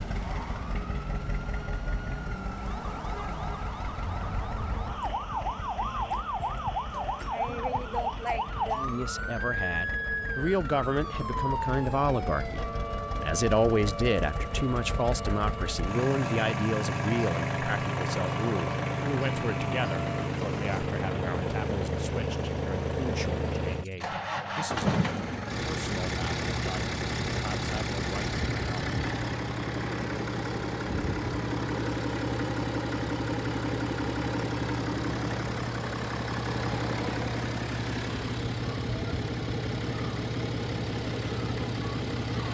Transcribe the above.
Ever had, the real government had become a kind of oligarchy, as it always did after too much false democracy ruined the ideals of real and practical self-rule. We went through it together, shortly after having our metabolism switched during the food shortage in '88. This is a personal battle, but perhaps I have no right to bring it up.